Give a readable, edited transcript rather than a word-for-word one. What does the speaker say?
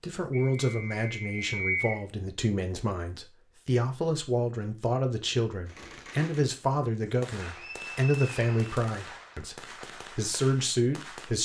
Different worlds of imagination revolved in the two men's minds. Theophilus Waldron thought of the children, and of his father, the governor, and of the family pride. His serge suit, his